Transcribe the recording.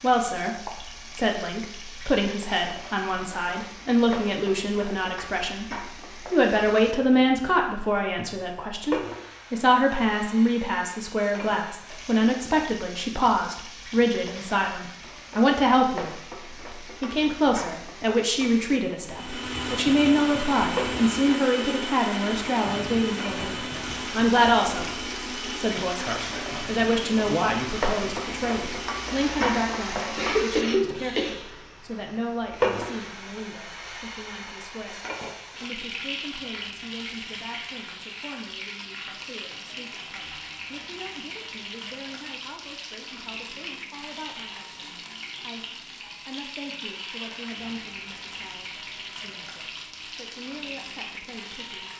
"Well, sir," said Link, putting his head on one side, and looking at Lucian with an odd expression, "you had better wait till the man's caught before I answer that question." They saw her pass and repass the square of glass, when unexpectedly she paused, rigid and silent. "I want to help you." He came closer, at which she retreated a step. But she made no reply, and soon hurried to the cabin where Estralla was waiting for her. "I'm glad also," said the voice harshly, "as I wish to know why you propose to betray me." Link had a dark lantern, which he used carefully, so that no light could be seen from the window looking on to the square, and with his three companions he went into the back room which had formerly been used by Cleo as a sleeping apartment. "If you don't give it to me this very night I'll go straight and tell the police all about my husband. I must thank you for what you have done for me, Mr. Styles," she answered, but she nearly upset the plain chickens.